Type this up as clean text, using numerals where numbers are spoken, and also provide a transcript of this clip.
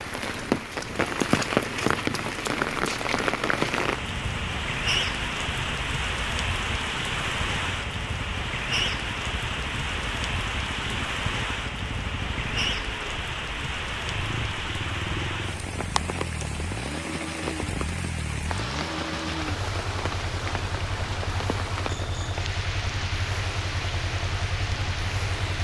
(no speech)